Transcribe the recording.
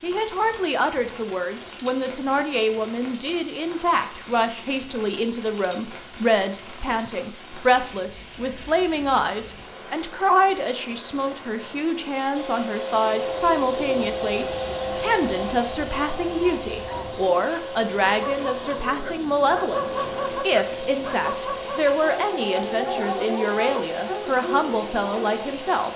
He had hardly uttered the words when the Thénardier woman did, in fact, rush hastily into the room, red, panting, breathless, with flaming eyes, and cried as she smote her huge hands on her thighs simultaneously, "Tendant of surpassing beauty, or a dragon of surpassing malevolence, if, in fact, there were any adventures in Euralia for a humble fellow like himself,